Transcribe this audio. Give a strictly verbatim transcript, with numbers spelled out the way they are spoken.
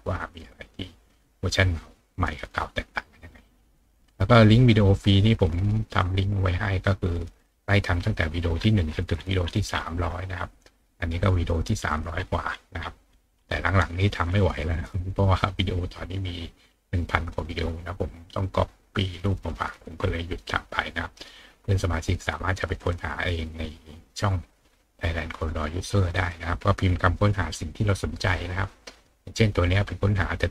ว่ามีอะไรที่เวอร์ชันใหม่กับเก่าแตกต่างกันยังไงแล้วก็ลิงก์วิดีโอฟรีที่ผมทำลิงก์ไว้ให้ก็คือไล่ทำตั้งแต่วิดีโอที่หนึ่งจนถึงวิดีโอที่สามร้อยนะครับอันนี้ก็วิดีโอที่สามร้อยกว่านะครับแต่หลังๆนี้ทำไม่ไหวแล้วเพราะว่าวิดีโอตอนนี้มี หนึ่งพัน กว่าวิดีโอนะผมต้องก๊อปปี้รูปมาฝากผมก็เลยหยุดทำไปนะครับเพื่อนสมาชิกสามารถจะไปค้นหาเองในช่อง Thailand Code Law User ได้นะครับก็พิมพ์คำค้นหาสิ่งที่เราสนใจนะครับเช่นตัวนี้เป็นค้นหาแต่